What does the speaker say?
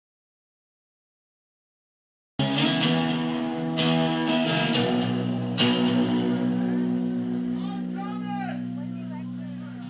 (no speech)